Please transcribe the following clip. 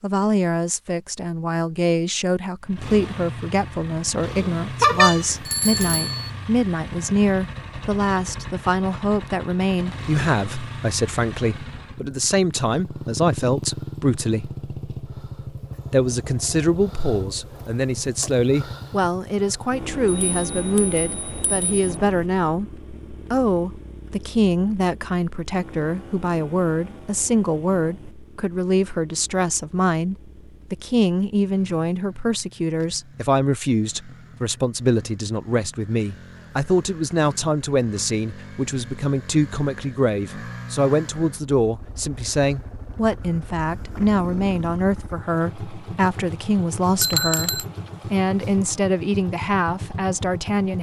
Lavalliere's fixed and wild gaze showed how complete her forgetfulness or ignorance was. Midnight. Midnight was near. The final hope that remained. You have, I said frankly, but at the same time, as I felt, brutally. There was a considerable pause, and then he said slowly, "Well, it is quite true he has been wounded, but he is better now." Oh, the king, that kind protector, who by a single word, could relieve her distress of mind. The king even joined her persecutors. If I am refused, the responsibility does not rest with me. I thought it was now time to end the scene, which was becoming too comically grave, so I went towards the door, simply saying, what, in fact, now remained on earth for her, after the king was lost to her. And instead of eating the half, as D'Artagnan